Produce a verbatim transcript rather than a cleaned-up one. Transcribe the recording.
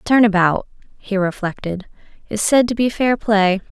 Turnabout, he reflected, is said to be fair play,